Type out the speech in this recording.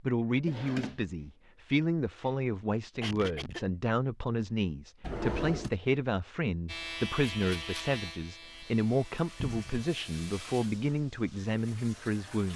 But already he was busy, feeling the folly of wasting words, and down upon his knees, to place the head of our friend, the prisoner of the savages, in a more comfortable position before beginning to examine him for his wound.